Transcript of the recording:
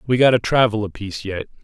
We gotta travel a piece yet.